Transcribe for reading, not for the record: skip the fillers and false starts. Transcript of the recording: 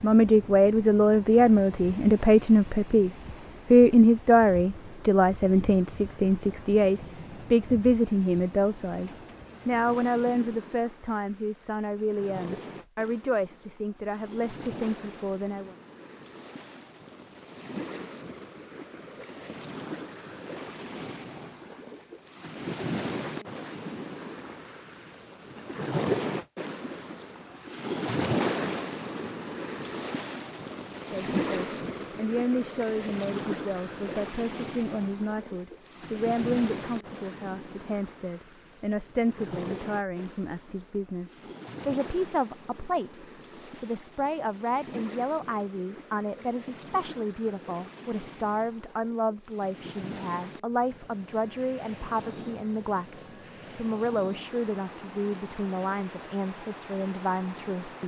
Marmaduke Wade was a Lord of the Admiralty and a patron of Pepys, who in his diary, July 17, 1668, speaks of visiting him at Belsize. Now, when I learn for the first time whose son I really am, I rejoice to think that I have less to thank you for than I was. And the only show he made of his wealth was by purchasing on his knighthood the rambling but comfortable house at Hampstead, and ostensibly retiring from active business. There's a piece of a plate with a spray of red and yellow ivy on it that is especially beautiful. What a starved, unloved life she had had, a life of drudgery and poverty and neglect, for Marilla was shrewd enough to read between the lines of Anne's history and divine truth.